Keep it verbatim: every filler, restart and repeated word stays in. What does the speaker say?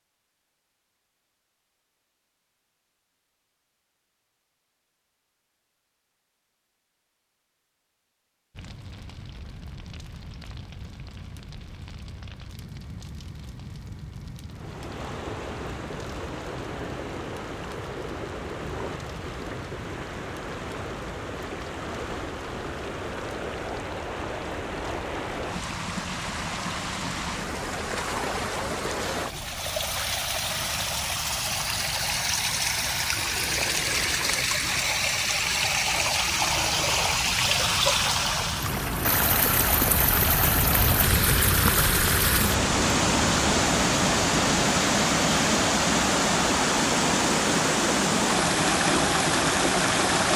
(no speech)